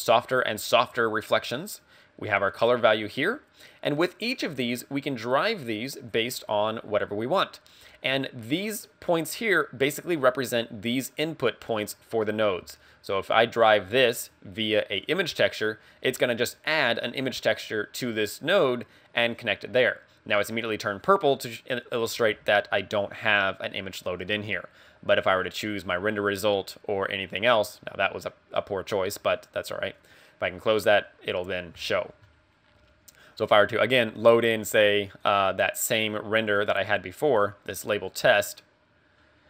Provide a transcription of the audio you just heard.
softer and softer reflections. We have our color value here. And with each of these, we can drive these based on whatever we want. And these points here basically represent these input points for the nodes. So if I drive this via an image texture, it's going to just add an image texture to this node and connect it there. Now it's immediately turned purple to illustrate that I don't have an image loaded in here. But if I were to choose my render result or anything else, now that was a poor choice, but that's all right. If I can close that, it'll then show. So if I were to, again, load in, say, that same render that I had before, this label test,